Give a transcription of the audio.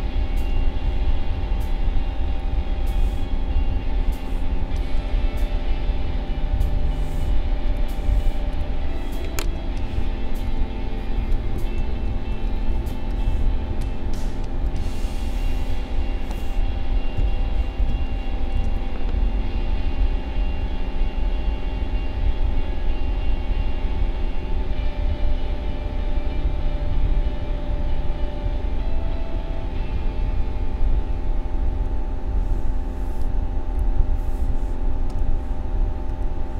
(no speech)